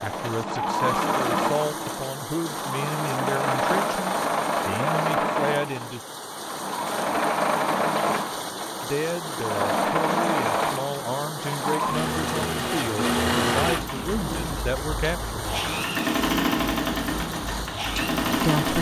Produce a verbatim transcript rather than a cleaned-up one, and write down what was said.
After a successful assault upon hoodsmen in their entrenchments, the enemy fled into dead, their artillery and small arms in great numbers on the field, besides the wounded that were captured. Delta